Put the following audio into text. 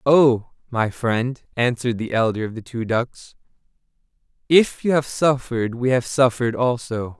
"Oh, my friend," answered the elder of the 2 ducks, "if you have suffered, we have suffered also.